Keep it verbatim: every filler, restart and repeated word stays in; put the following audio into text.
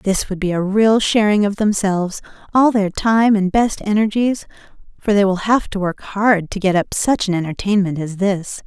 This would be a real sharing of themselves, all their time and best energies, for they will have to work hard to get up such an entertainment as this.